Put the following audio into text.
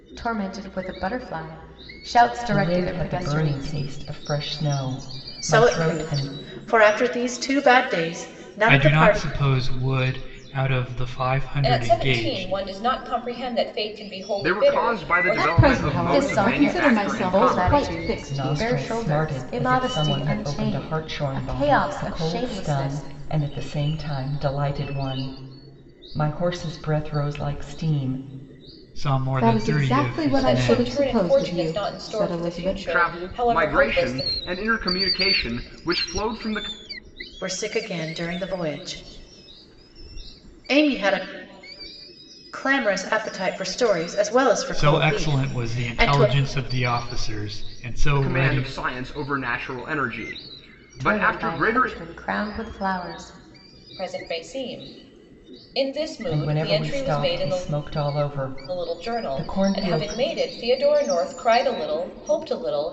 tormented with a butterfly. Shouts directed at pedestrians. The burning taste of fresh snow. So it proved. For after these 2 bad days, I do not suppose wood out of the 500 engaged. At 17, one does not comprehend that fate can be wholly bitter. They were caused by the development of modes of manufacturing. Myself quite fixed, bare shoulders, immodesty unchanged, a chaos of shamelessness, and at the same time delighted one. My horse's breath rose like steam. Saw more than 30 years. That is exactly what I should have supposed of you, said Elizabeth. Travel, migration, and intercommunication, which flowed from the... Were sick again during the voyage. Amy had a clamorous appetite for stories as well as for cold beef. So excellent was the intelligence of the officers, and so command of science over natural energy. But after greater... crowned with flowers. Present may seem. In this mood, the entry was made in the smoked all over. The little journal, and having made it, Theodora North cried a little, hoped a little,